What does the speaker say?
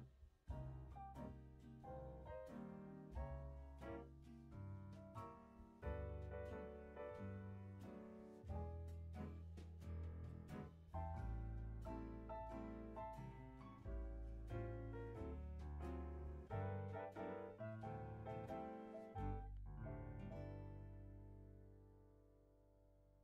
(no speech)